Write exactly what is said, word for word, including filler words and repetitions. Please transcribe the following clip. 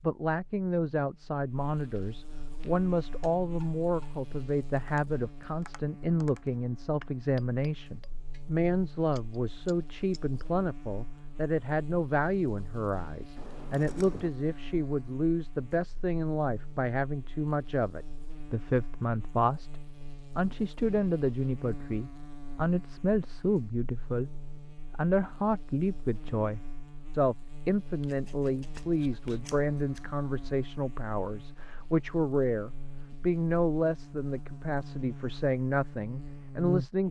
But lacking those outside monitors, one must all the more cultivate the habit of constant in-looking and self-examination. Man's love was so cheap and plentiful that it had no value in her eyes, and it looked as if she would lose the best thing in life by having too much of it. The fifth month passed, and she stood under the juniper tree, and it smelled so beautiful, and her heart leaped with joy. Self infinitely pleased with Brandon's conversational powers, which were rare, being no less than the capacity for saying nothing and listening